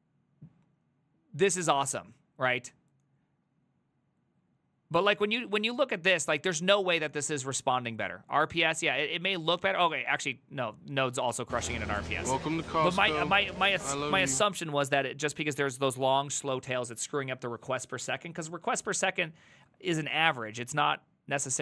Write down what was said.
this is awesome, right? But like when you look at this, like there's no way that this is responding better. RPS, yeah, it may look better. Okay, actually, no, Node's also crushing it in RPS. Welcome to Costco. But my assumption was that just because there's those long, slow tails, it's screwing up the request per second, because request per second is an average. It's not necessarily